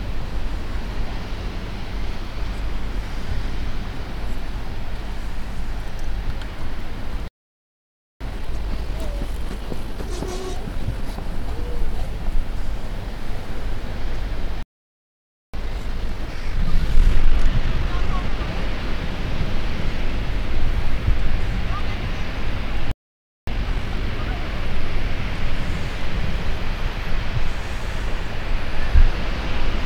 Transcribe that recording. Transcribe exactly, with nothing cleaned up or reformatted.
(no speech)